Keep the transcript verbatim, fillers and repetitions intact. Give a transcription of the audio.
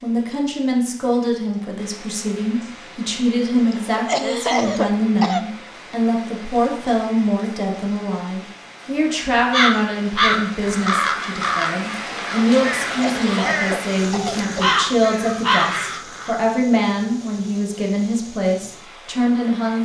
When the countryman scolded him for this proceeding, he treated him exactly as he had done the nun, and left the poor fellow more dead than alive. "We are traveling on an important business," he declared, "and you'll excuse me if I say we can't be chilled at the dust." For every man, when he was given his place, turned and hung